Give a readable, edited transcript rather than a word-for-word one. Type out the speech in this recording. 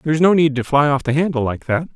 There's no need to fly off the handle like that.